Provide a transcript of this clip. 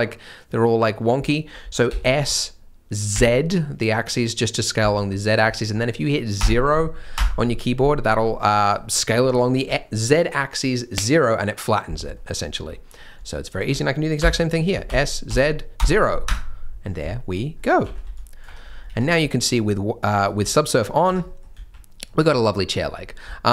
like they're all like wonky. So S, Z, the axis, just to scale along the Z axis. And then if you hit 0 on your keyboard, that'll scale it along the Z axis 0, and it flattens it essentially. So it's very easy, and I can do the exact same thing here. S, Z, 0. And there we go. And now you can see with Subsurf on, we've got a lovely chair leg.